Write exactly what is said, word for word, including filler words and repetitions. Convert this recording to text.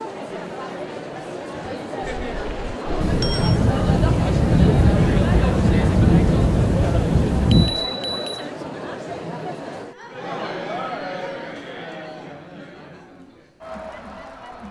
(no speech)